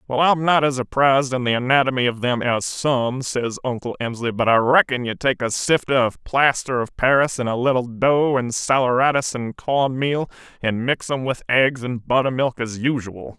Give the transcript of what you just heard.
Well, I'm not as apprised in the anatomy of them as some, says Uncle Emsley, but I reckon you take a sifter of plaster of Paris and a little dough and saleratus and cornmeal and mix 'em with eggs and buttermilk as usual.